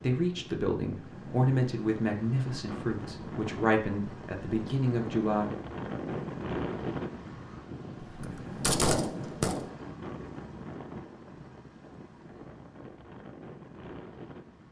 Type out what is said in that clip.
They reached the building, ornamented with magnificent fruits, which ripened at the beginning of July.